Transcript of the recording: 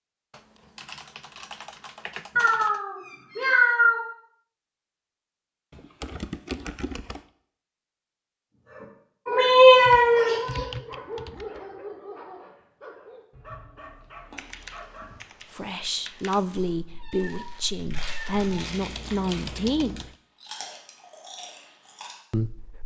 Fresh, lovely, bewitching, and not 19.